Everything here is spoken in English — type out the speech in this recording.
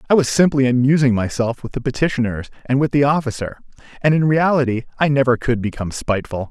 I was simply amusing myself with the petitioners and with the officer, and in reality, I never could become spiteful.